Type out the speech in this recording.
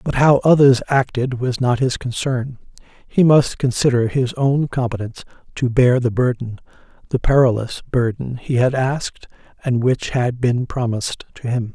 But how others acted was not his concern. He must consider his own competence to bear the burden, the perilous burden he had asked and which had been promised to him.